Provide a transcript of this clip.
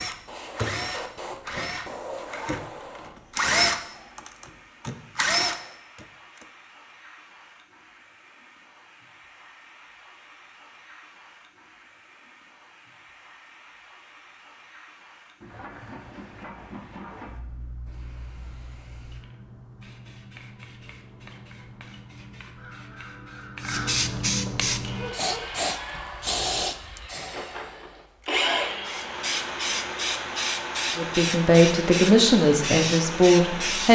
Being conveyed to the commissioners and this board